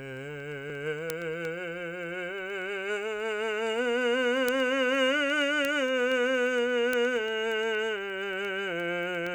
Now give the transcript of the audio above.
(no speech)